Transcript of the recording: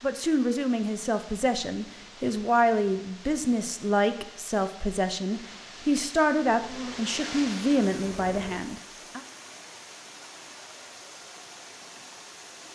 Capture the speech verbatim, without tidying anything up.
But soon resuming his self-possession, his wily, business-like self-possession, he started up and shook me vehemently by the hand.